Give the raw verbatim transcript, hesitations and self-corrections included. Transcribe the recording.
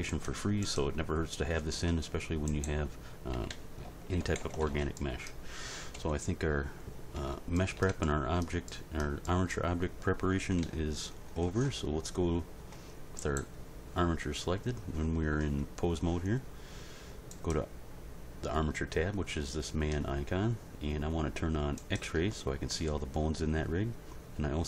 for free, so it never hurts to have this in, especially when you have uh, any type of organic mesh. So I think our uh, mesh prep and our object, our armature object preparation is over. So let's go with our armature selected when we're in pose mode here. Go to the armature tab, which is this man icon, and I want to turn on X-ray so I can see all the bones in that rig. And I also